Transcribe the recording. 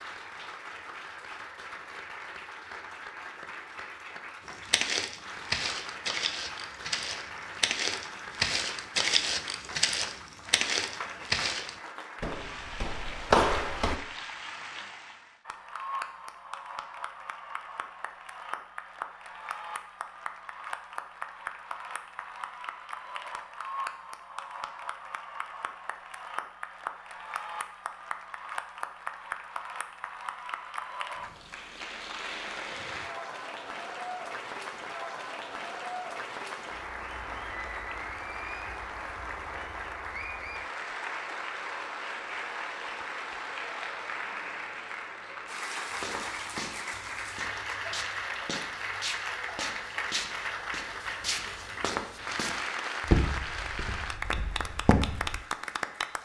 (no speech)